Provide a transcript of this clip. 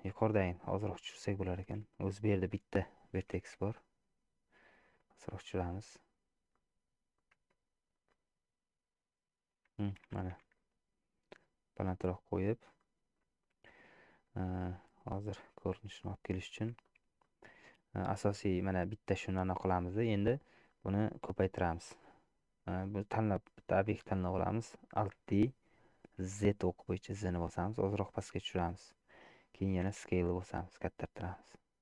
yuqoridan ozroq tushirsak bo'lar ekan. O'zi bu yerda bitta vertex bor. Ozroq tushiramiz. Mana. Balandroq qo'yib, hozir ko'rinishini olib kelish uchun asosiy mana bitta shuni qilamiz. Endi buni ko'paytiramiz. Bu tanlab bitta obyekt tanlab olamiz. Alt D Z o'q bo'yicha Z ni bosamiz, ozroq pastga tushiramiz. Keyin yana scale bosamiz, kattartiramiz.